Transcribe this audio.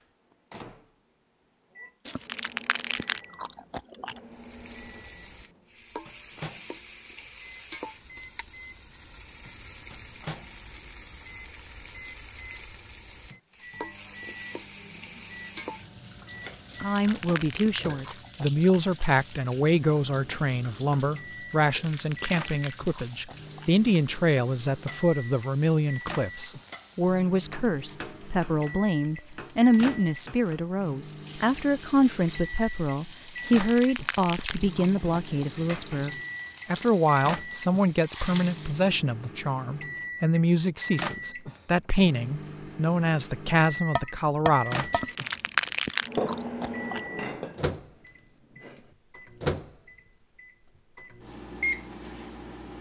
Time will be too short. The mules are packed and away goes our train of lumber, rations, and camping equipage. The Indian Trail is at the foot of the Vermilion Cliffs. Warren was cursed, Pepperrell blamed, and a mutinous spirit arose. After a conference with Pepperrell, he hurried off to begin the blockade of Louisburg. After a while, someone gets permanent possession of the charm, and the music ceases. That painting, known as the Chasm of the Colorado,